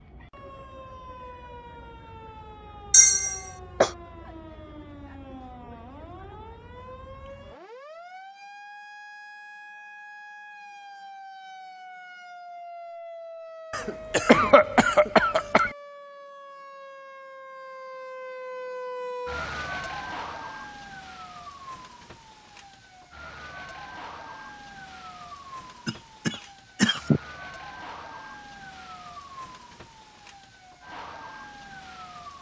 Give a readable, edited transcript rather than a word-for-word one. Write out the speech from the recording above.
(no speech)